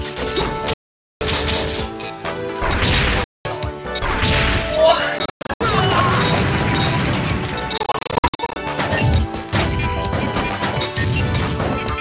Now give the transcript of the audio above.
(no speech)